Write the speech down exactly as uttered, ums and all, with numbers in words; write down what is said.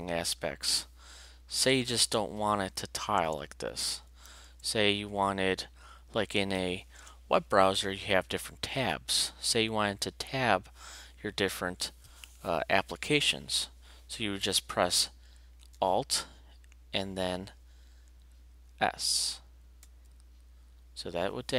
aspects. Say you just don't want it to tile like this. Say you wanted, like in a web browser, you have different tabs. Say you wanted to tab your different uh, applications. So you would just press Alt and then S. So that would tab.